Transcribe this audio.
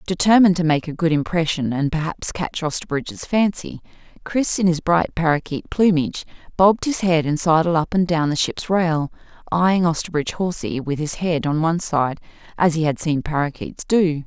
Determined to make a good impression and perhaps catch Osterbridge's fancy, Chris, in his bright parakeet plumage, bobbed his head and sidled up and down the ship's rail, eyeing Osterbridge Horsey with his head on one side, as he had seen parakeets do.